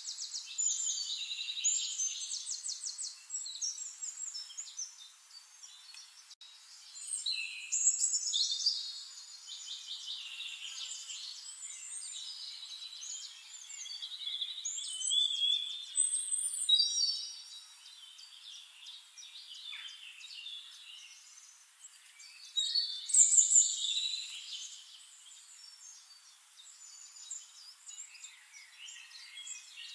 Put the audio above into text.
(no speech)